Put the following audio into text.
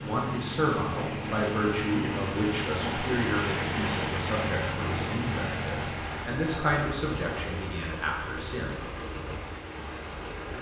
One is servile, by virtue of which a superior makes use of the subject for his own benefit, and this kind of subjection began after sin.